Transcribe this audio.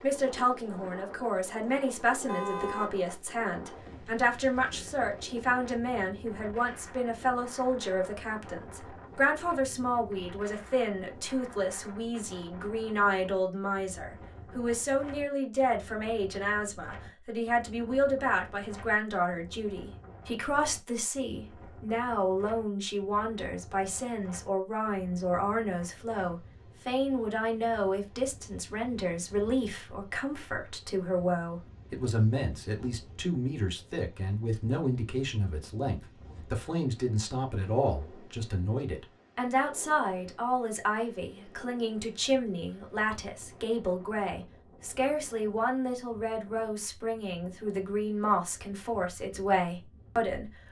Mr. Tulkinghorn, of course, had many specimens of the copyist's hand, and after much search he found a man who had once been a fellow soldier of the captain's. Grandfather Smallweed was a thin, toothless, wheezy, green-eyed old miser, who was so nearly dead from age and asthma that he had to be wheeled about by his granddaughter Judy. He crossed the sea. Now lone she wanders by Seine's or Rhine's or Arno's flow. Fain would I know if distance renders relief or comfort to her woe. It was immense, at least 2 meters thick, and with no indication of its length. The flames didn't stop it at all, just annoyed it. And outside all is ivy, clinging to chimney, lattice, gable grey. Scarcely one little red rose springing through the green moss can force its way. Sudden,